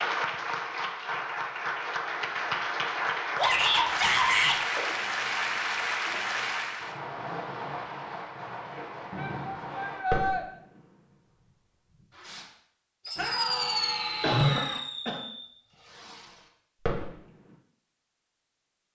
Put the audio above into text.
(no speech)